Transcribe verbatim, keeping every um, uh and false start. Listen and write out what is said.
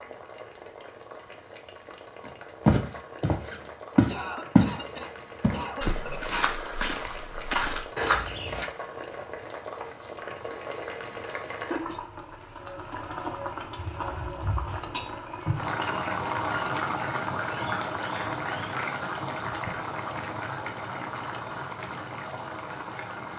(no speech)